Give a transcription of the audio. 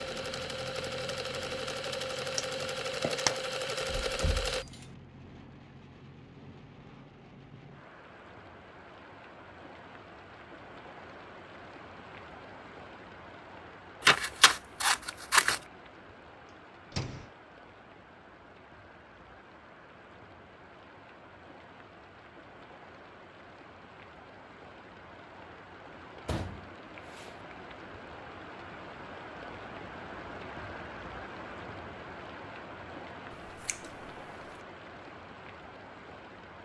(no speech)